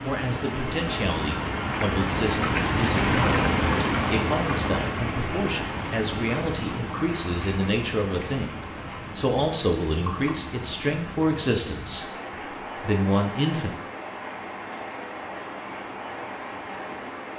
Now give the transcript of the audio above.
or as the potentiality of existence is infinite. It follows that in proportion as reality increases in the nature of a thing, so also will it increase its strength for existence. Then one infinite